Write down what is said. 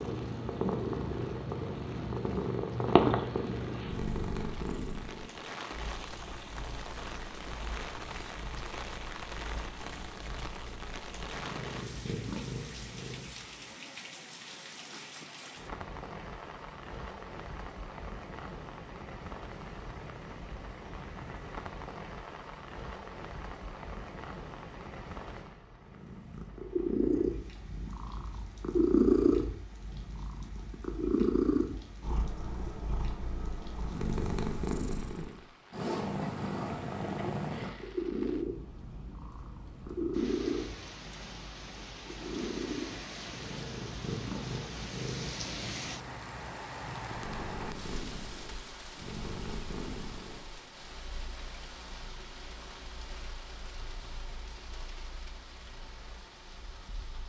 (no speech)